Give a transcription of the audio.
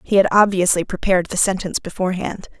He had obviously prepared the sentence beforehand.